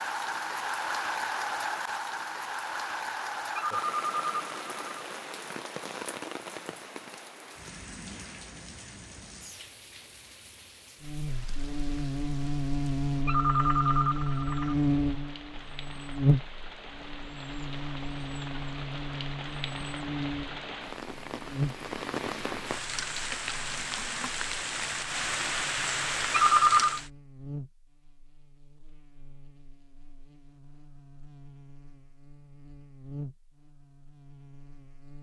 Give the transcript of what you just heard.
(no speech)